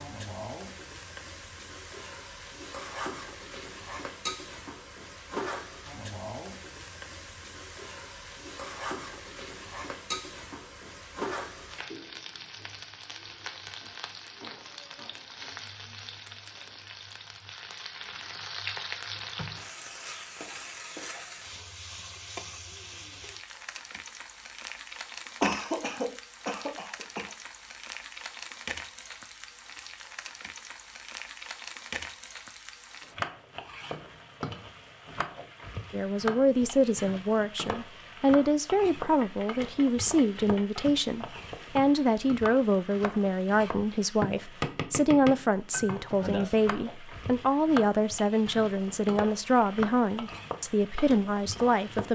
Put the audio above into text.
There was a worthy citizen of Warwickshire, and it is very probable that he received an invitation, and that he drove over with Mary Arden, his wife, sitting on the front seat holding a baby, and all the other 7 children sitting on the straw behind. It's the epitomized life of the